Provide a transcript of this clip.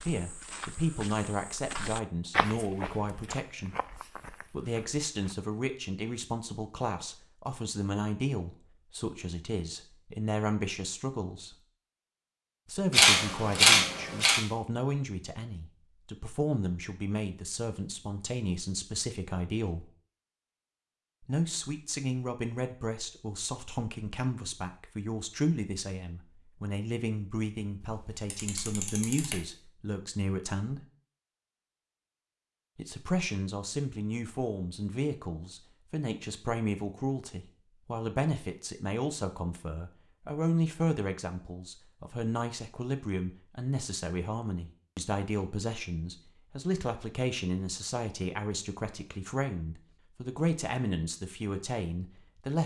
Here, the people neither accept guidance nor require protection, but the existence of a rich and irresponsible class offers them an ideal, such as it is, in their ambitious struggles. Services required of each must involve no injury to any. To perform them should be made the servant's spontaneous and specific ideal. No sweet-singing Robin Redbreast or soft-honking canvasback for yours truly this AM, when a living, breathing, palpitating son of the Muses lurks near at hand. Its oppressions are simply new forms and vehicles for nature's primeval cruelty, while the benefits it may also confer are only further examples of her nice equilibrium and necessary harmony. Used ideal possessions has little application in a society aristocratically framed, for the greater eminence the few attain, the less